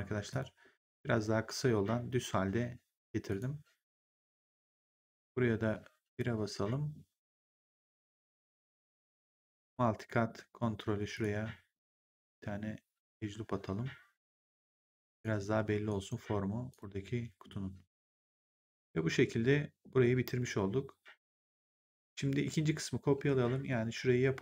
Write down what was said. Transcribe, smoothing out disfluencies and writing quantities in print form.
arkadaşlar. Biraz daha kısa yoldan düz halde getirdim. Buraya da 1'e basalım. Multicad kontrolü şuraya bir tane edge loop atalım. Biraz daha belli olsun formu buradaki kutunun. Ve bu şekilde burayı bitirmiş olduk. Şimdi ikinci kısmı kopyalayalım. Yani şurayı